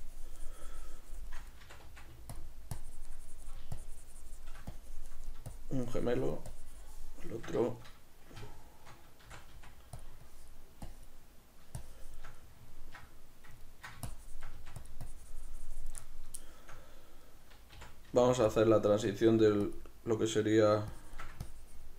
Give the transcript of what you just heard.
Un gemelo, el otro. Vamos a hacer la transición de lo que sería